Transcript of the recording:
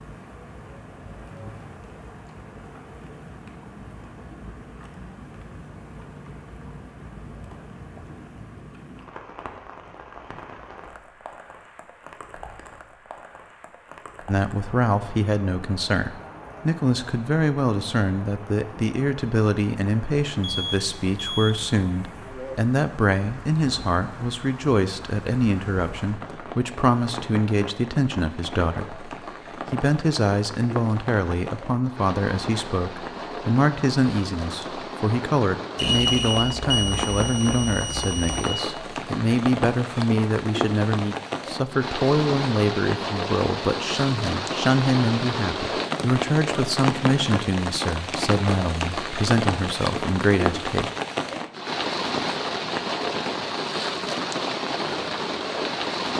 That with Ralph he had no concern. Nicholas could very well discern that the irritability and impatience of this speech were assumed, and that Bray, in his heart, was rejoiced at any interruption which promised to engage the attention of his daughter. He bent his eyes involuntarily upon the father as he spoke, and marked his uneasiness, for he colored. "It may be the last time we shall ever meet on earth," said Nicholas. "It may be better for me that we should never meet. Suffer toil and labor if you will, but shun him and be happy." "You are charged with some commission to me, sir," said Madeline, presenting herself in great agitation.